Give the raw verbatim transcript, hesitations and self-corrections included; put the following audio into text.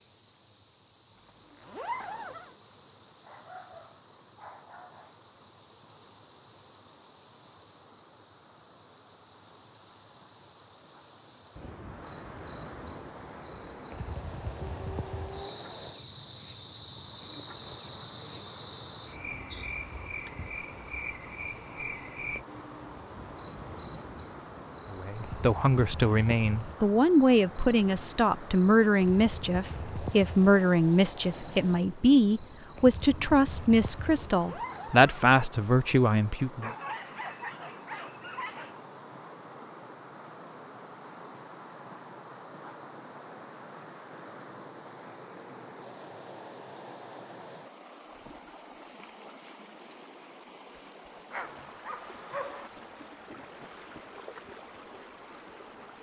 Though hunger still remain. The one way of putting a stop to murdering mischief, if murdering mischief it might be, was to trust Miss Cristel. That fast to virtue I impute.